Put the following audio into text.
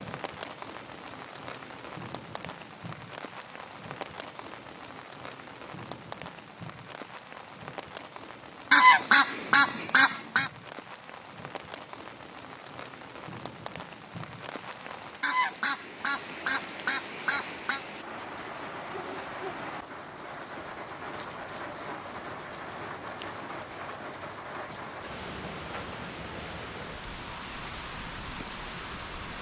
(no speech)